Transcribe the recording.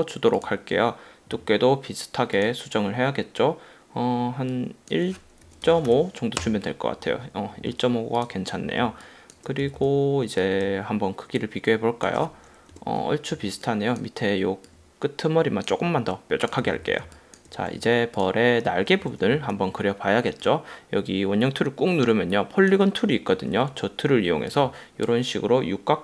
주도록 할게요. 두께도 비슷하게 수정을 해야겠죠. 한 1.5 정도 주면 될 것 같아요. 1.5가 괜찮네요. 그리고 이제 한번 크기를 비교해 볼까요? 얼추 비슷하네요. 밑에 요 끄트머리만 조금만 더 뾰족하게 할게요. 자, 이제 벌의 날개 부분을 한번 그려 봐야겠죠. 여기 원형 툴을 꾹 누르면요, 폴리건 툴이 있거든요. 저 툴을 이용해서 이런 식으로 육각